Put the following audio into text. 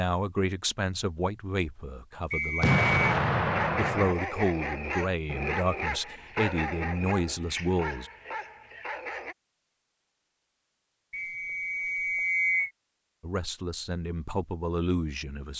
Now a great expanse of white vapor covered the land. It flowed cold and gray in the darkness, eddied in noiseless whirls. A restless and impalpable illusion of a